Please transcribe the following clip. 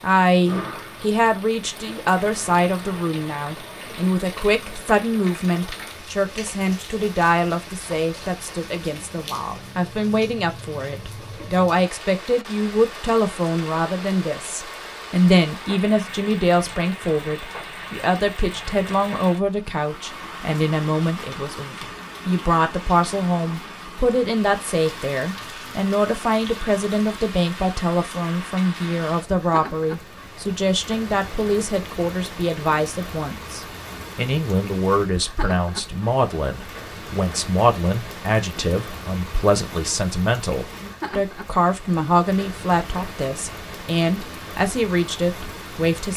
He had reached the other side of the room now, and with a quick, sudden movement, jerked his hand to the dial of the safe that stood against the wall. I've been waiting up for it, though I expected you would telephone rather than this. And then, even as Jimmie Dale sprang forward, the other pitched headlong over the couch, and in a moment it was over. You brought the parcel home, put it in that safe there, and notifying the president of the bank by telephone from here of the robbery, suggesting that police headquarters be advised at once. In England, the word is pronounced maudlin, whence maudlin, adjective, unpleasantly sentimental. The carved mahogany flat-top desk, and, as he reached it, waved his